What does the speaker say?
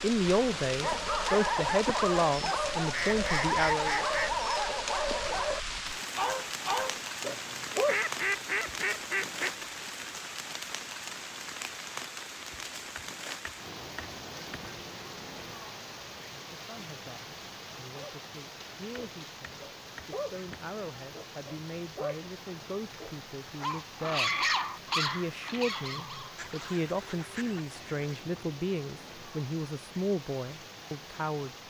In the old days, both the head of the lance and the point of the arrow the sun had died and he went to sleep. Near he came, the stone arrowhead had been made by little ghost people who lived there, and he assured me that he had often seen these strange little beings when he was a small boy, called Coward.